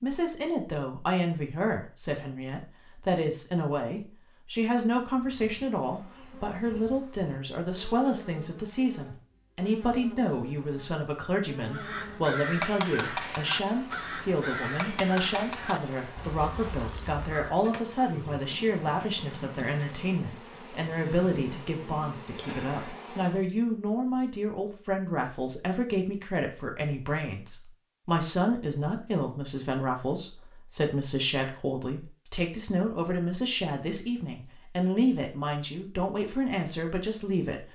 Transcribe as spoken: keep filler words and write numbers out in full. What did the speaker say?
"Missus Innes, though, I envy her," said Henriette. "That is, in a way. She has no conversation at all, but her little dinners are the swellest things of the season. Anybody know you were the son of a clergyman? Well, let me tell you, I shan't steal the woman, and I shan't covet her. The Rockerbilts got there all of a sudden by the sheer lavishness of their entertainment, and their ability to give bonds to keep it up. Neither you nor my dear old friend Raffles ever gave me credit for any brains." "My son is not ill, Missus Van Raffles," said Missus Shadd coldly. "Take this note over to Missus Shadd this evening, and leave it, mind you. Don't wait for an answer, but just leave it.